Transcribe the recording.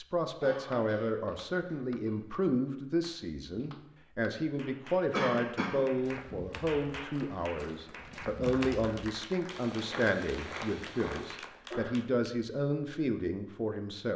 His prospects, however, are certainly improved this season, as he will be qualified to bowl for the whole 2 hours, but only on the distinct understanding with Phyllis that he does his own fielding for himself.